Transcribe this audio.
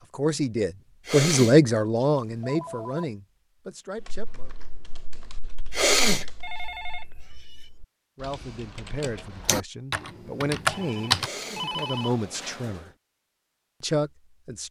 Of course he did, for his legs are long and made for running. But Striped Chipmunk... Ralph had been prepared for the question, but when it came, he felt a moment's tremor. Chuck and